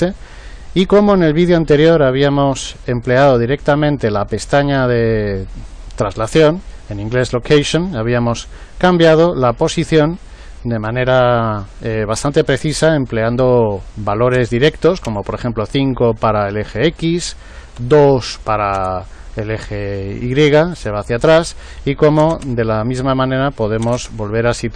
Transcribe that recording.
Y como en el vídeo anterior habíamos empleado directamente la pestaña de traslación, en inglés location, habíamos cambiado la posición de manera bastante precisa, empleando valores directos, como por ejemplo 5 para el eje X, 2 para el eje Y, se va hacia atrás, y como de la misma manera podemos volver a situar